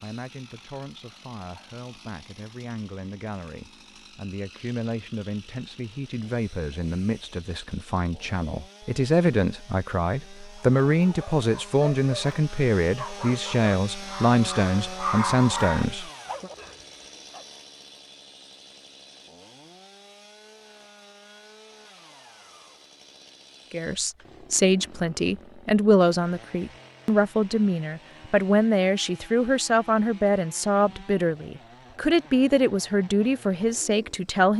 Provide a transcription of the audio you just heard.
I imagined the torrents of fire hurled back at every angle in the gallery, and the accumulation of intensely heated vapours in the midst of this confined channel. "It is evident," I cried, "the marine deposits formed in the second period, these shales, limestones and sandstones, scarce, sage plenty, and willows on the creek, ruffled demeanour, but when there she threw herself on her bed and sobbed bitterly. Could it be that it was her duty for his sake to tell him